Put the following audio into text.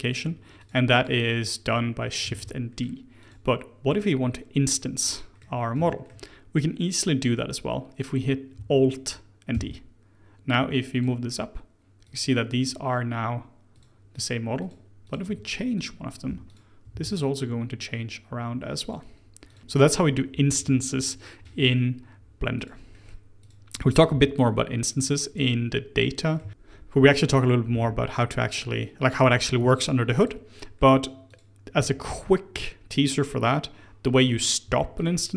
specification, and that is done by Shift and D. But what if we want to instance our model? We can easily do that as well if we hit Alt and D. Now, if we move this up, you see that these are now the same model. But if we change one of them, this is also going to change around as well. So that's how we do instances in Blender. We'll talk a bit more about instances in the data, but we actually talk a little bit more about how to actually, how it actually works under the hood. But as a quick teaser for that, the way you stop an instance